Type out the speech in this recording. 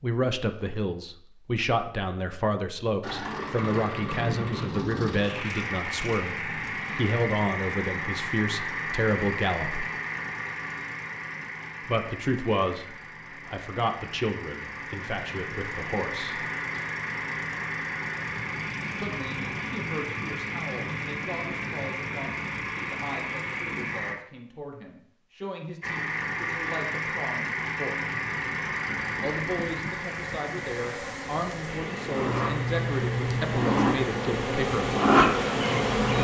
We rushed up the hills. We shot down their farther slopes. From the rocky chasms of the river bed he did not swerve. He held on over them his fierce, terrible gallop. But the truth was, I forgot the children, infatuate with the horse. Suddenly he heard the fierce howl, and exhausted balls of darkness, with eyes like saber balls, came toward him, showing his teeth, which were like the prongs of a fork. All the boys in the countryside were there, armed with wooden swords and decorated with epaulets made of gilt paper.